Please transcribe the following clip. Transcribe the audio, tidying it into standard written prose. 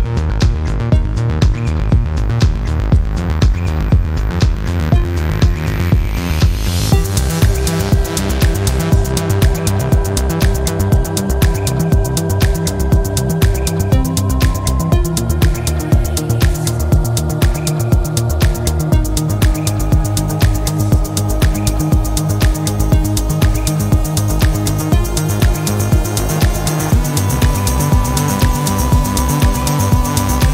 (no speech)